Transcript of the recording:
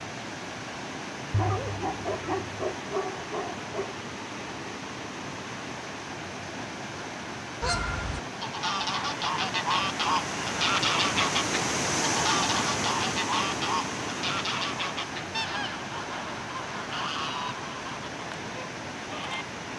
(no speech)